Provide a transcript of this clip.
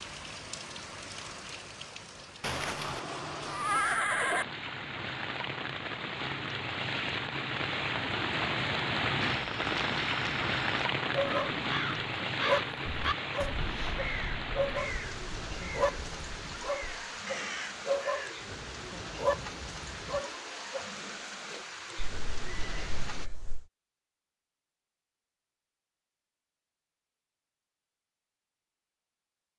(no speech)